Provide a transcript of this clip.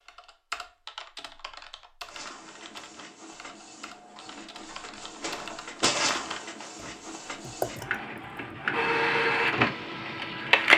(no speech)